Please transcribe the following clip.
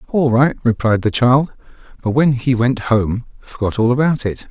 "All right," replied the child, but when he went home, forgot all about it.